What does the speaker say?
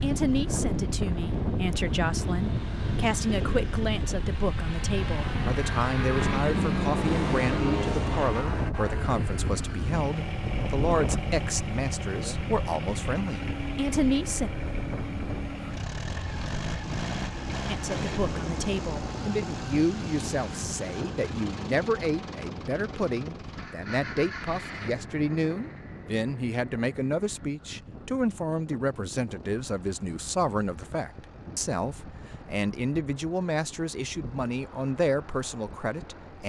Aunt Anise sent it to me, answered Jocelyn, casting a quick glance at the book on the table. By the time they retired for coffee and brandy to the parlor where the conference was to be held, the Lord's ex-masters were almost friendly. Aunt Anise sent the book on the table. And didn't you yourself say that you never ate a better pudding than that date puff yesterday noon? Then he had to make another speech to inform the representatives of his new sovereign of the fact. Self and individual masters issued money on their personal credit